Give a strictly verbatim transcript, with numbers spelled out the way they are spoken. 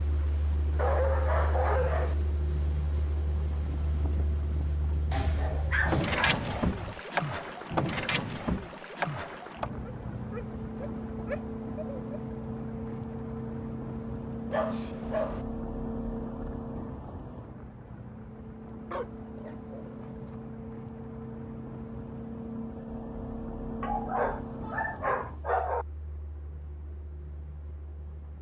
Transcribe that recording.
(no speech)